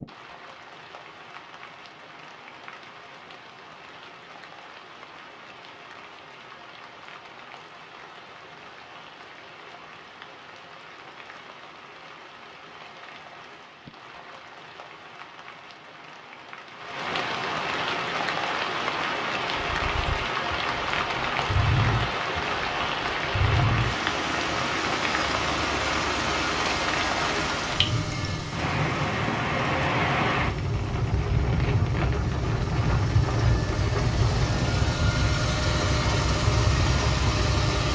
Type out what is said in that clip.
(no speech)